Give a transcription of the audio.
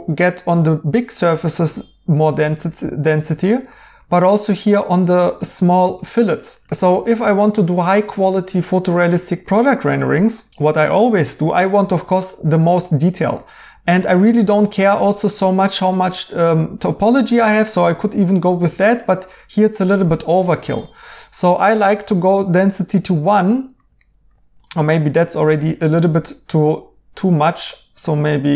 get on the big surfaces more density, but also here on the small fillets. So if I want to do high quality photorealistic product renderings, what I always do, I want of course the most detail. And I really don't care also so much how much topology I have, so I could even go with that, but here it's a little bit overkill. So I like to go density to 1, or maybe that's already a little bit too much, so maybe